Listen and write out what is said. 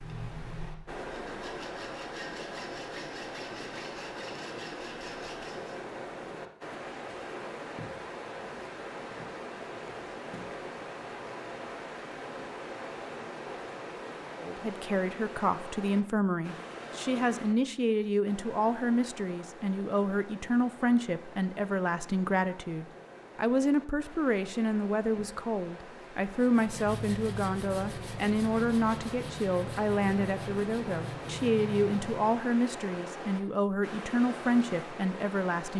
Had carried her cough to the infirmary. She has initiated you into all her mysteries, and you owe her eternal friendship and everlasting gratitude. I was in a perspiration and the weather was cold. I threw myself into a gondola, and in order not to get chilled, I landed at the Ridotto. Initiated you into all her mysteries, and you owe her eternal friendship and everlasting